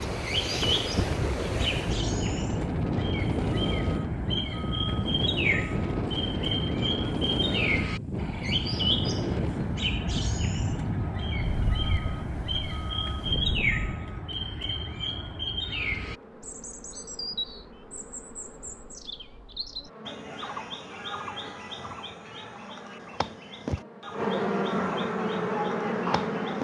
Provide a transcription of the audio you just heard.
(no speech)